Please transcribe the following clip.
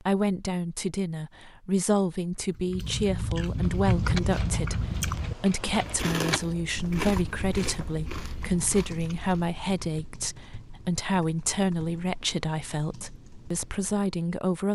I went down to dinner, resolving to be cheerful and well conducted, and kept my resolution very creditably, considering how my head ached and how internally wretched I felt. I was presiding over a